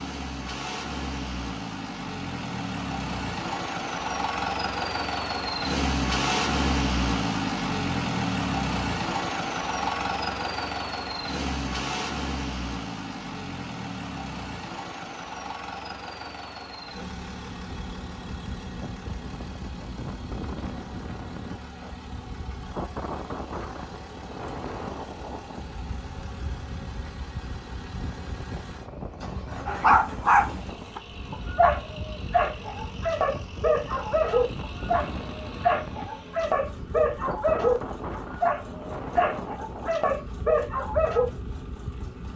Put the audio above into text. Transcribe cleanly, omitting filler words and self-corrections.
(no speech)